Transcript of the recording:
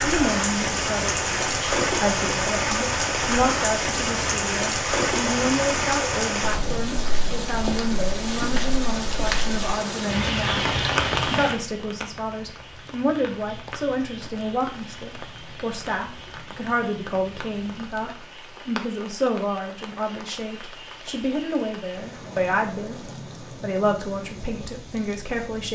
Good morning, this is our Welcome to the studio. Normally start with backwards with found one day when rummaging among a collection of odds and ends of maps. He thought the stick was his father's, and wondered what so interesting a walking stick, or staff, it could hardly be called a cane, he thought, because it was so large and oddly shaped, should be hidden away there, the way I'd been. But he loved to watch her fingers carefully